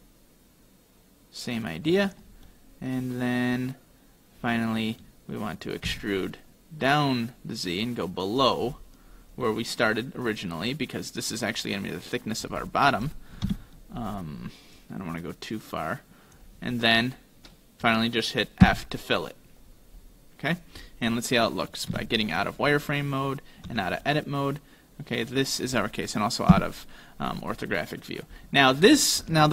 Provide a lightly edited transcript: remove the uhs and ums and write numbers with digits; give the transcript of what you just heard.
Same idea. And then finally we want to extrude down the Z and go below where we started originally, because this is actually going to be the thickness of our bottom. I don't want to go too far. And then finally just hit F to fill it. Okay, and let's see how it looks by getting out of wireframe mode and out of edit mode. Okay, this is our case, and also out of orthographic view. Now